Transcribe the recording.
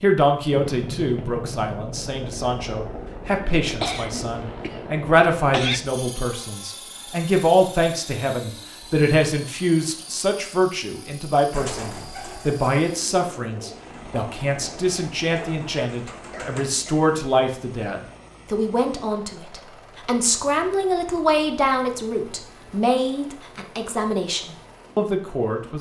Here Don Quixote too broke silence, saying to Sancho, "Have patience, my son, and gratify these noble persons, and give all thanks to heaven that it has infused such virtue into thy person, that by its sufferings thou canst disenchant the enchanted and restore to life the dead." So we went on to it, and scrambling a little way down its route, made an examination. All of the court was